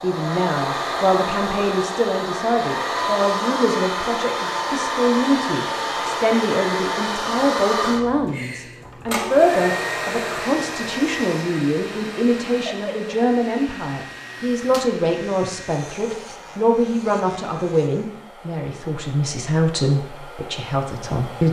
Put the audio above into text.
Even now, while the campaign is still undecided, there are rumours of a project of fiscal unity extending over the entire Balkan lands, and further, of a constitutional union in imitation of the German Empire. He is not a rake nor a spendthrift, nor will he run after other women. Mary thought of Mrs. Houghton, but she held it on.